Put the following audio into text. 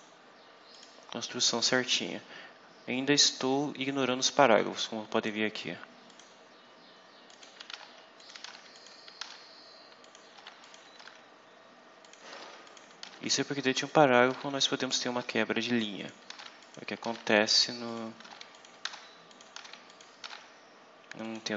Construção certinha. Ainda estou ignorando os parágrafos, como podem ver aqui. Isso é porque dentro de um parágrafo nós podemos ter uma quebra de linha. É o que acontece no... Não entendo